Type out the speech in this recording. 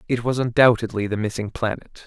It was undoubtedly the missing planet.